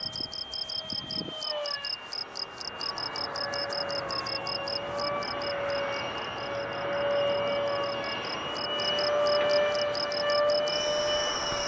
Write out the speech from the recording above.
(no speech)